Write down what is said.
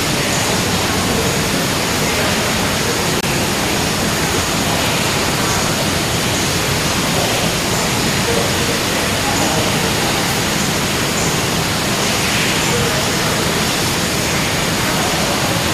(no speech)